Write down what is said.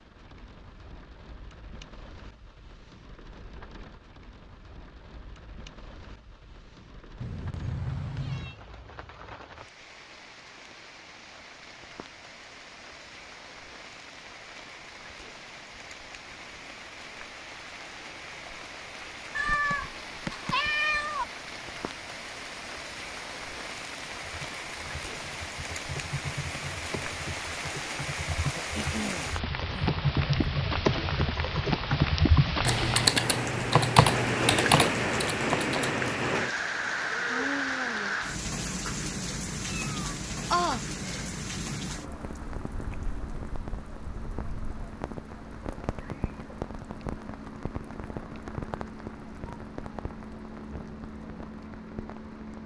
(no speech)